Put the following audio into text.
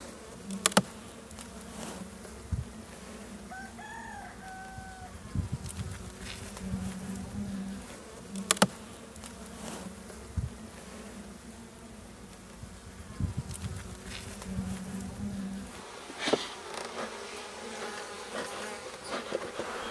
(no speech)